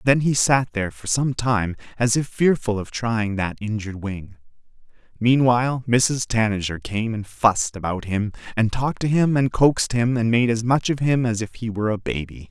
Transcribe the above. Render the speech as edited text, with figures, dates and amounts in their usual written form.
Then he sat there for some time as if fearful of trying that injured wing. Meanwhile, Mrs. Tanager came and fussed about him, and talked to him and coaxed him and made as much of him as if he were a baby.